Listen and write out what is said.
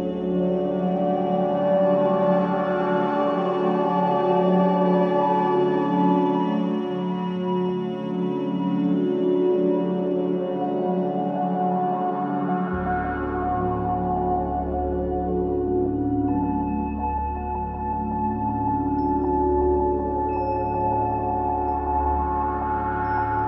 (no speech)